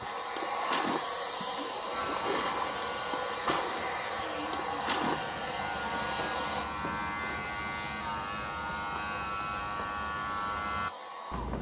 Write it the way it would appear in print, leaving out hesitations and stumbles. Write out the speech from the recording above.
(no speech)